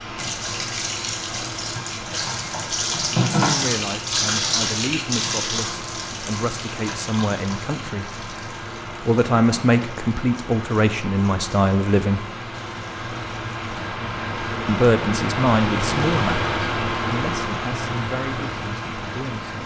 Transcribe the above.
Soon realised I must either leave the metropolis and rusticate somewhere in country, or that I must make a complete alteration in my style of living. He burdens his mind with small matters, unless he has some very good reason for doing so.